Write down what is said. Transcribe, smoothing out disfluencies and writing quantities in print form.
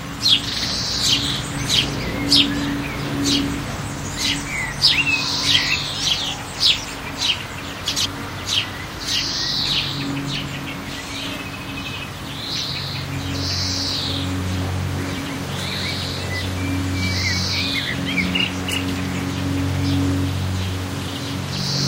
(no speech)